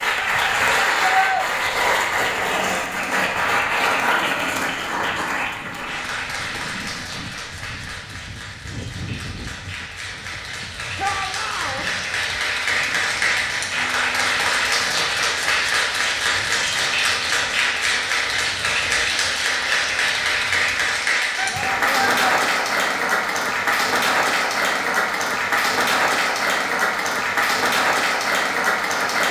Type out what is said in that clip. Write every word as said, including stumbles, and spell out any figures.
(no speech)